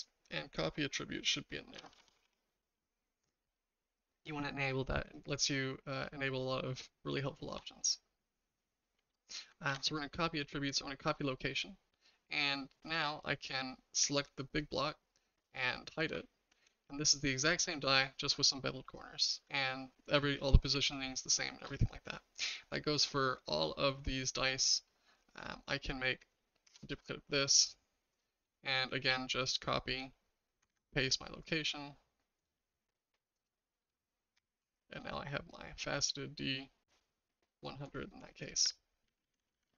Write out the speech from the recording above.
And copy attribute should be in there. You want to enable that. It lets you enable a lot of really helpful options. So we're going to copy attributes. I'm going to copy location. And now I can select the big block and hide it. And this is the exact same die, just with some beveled corners. And all the positioning is the same and everything like that. That goes for all of these dice. I can make a duplicate of this. And again, just copy, paste my location. And now I have my faceted D100 in that case.